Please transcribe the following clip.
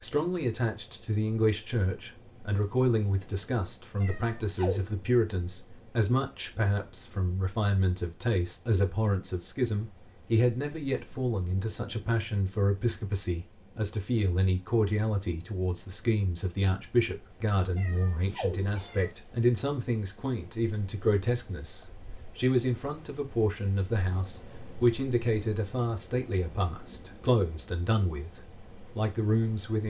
Strongly attached to the English Church, and recoiling with disgust from the practices of the Puritans, as much, perhaps, from refinement of taste as abhorrence of schism, he had never yet fallen into such a passion for episcopacy as to feel any cordiality towards the schemes of the Archbishop, Garden, more ancient in aspect, and in some things quaint even to grotesqueness. She was in front of a portion of the house which indicated a far statelier past, closed and done with, like the rooms within